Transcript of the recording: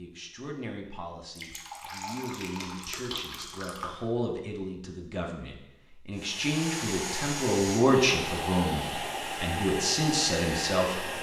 the extraordinary policy yielding the churches throughout the whole of Italy to the government in exchange for the temporal lordship of Rome, and who had since set himself